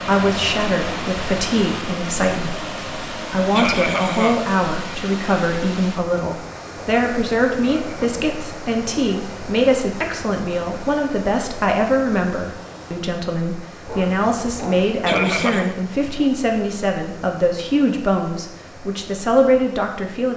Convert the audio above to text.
I was shattered with fatigue and excitement. I wanted a whole hour to recover even a little. Their preserved meat, biscuits, and tea made us an excellent meal, one of the best I ever remember. Gentlemen, the analysis made at Lucerne in 1577 of those huge bones, which the celebrated Dr. Felix